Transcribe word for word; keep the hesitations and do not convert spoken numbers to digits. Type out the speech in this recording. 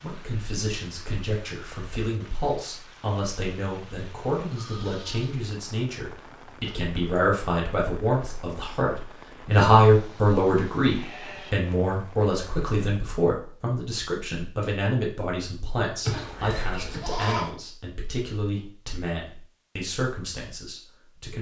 What can physicians conjecture from feeling the pulse, unless they know that according as the blood changes its nature, it can be rarefied by the warmth of the heart in a higher or lower degree, and more or less quickly than before? From the description of inanimate bodies and plants, I passed to animals, and particularly to man. These circumstances